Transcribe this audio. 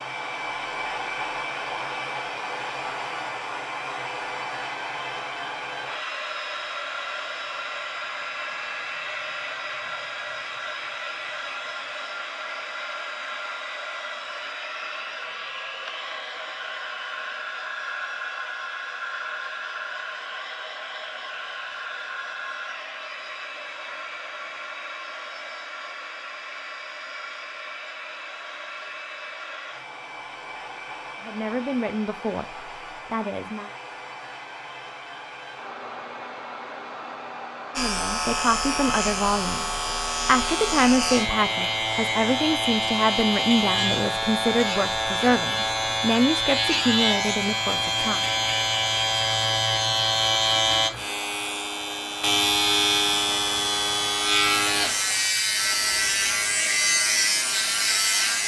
Had never been written before. That is, they copy from other volumes. After the time of St. Patrick, as everything seems to have been written down that was considered worth preserving, manuscripts accumulated in the course of time.